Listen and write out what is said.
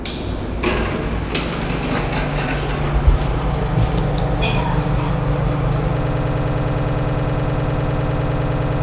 (no speech)